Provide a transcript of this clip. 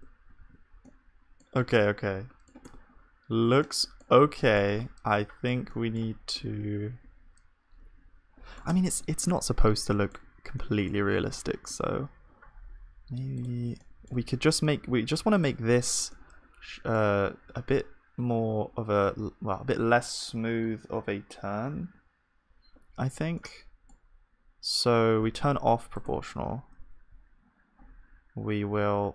Okay. Looks okay. I think we need to... I mean, it's not supposed to look completely realistic, so maybe we could just make... We just want to make this a bit more of a... Well, a bit less smooth of a turn, I think. So we turn off proportional. We will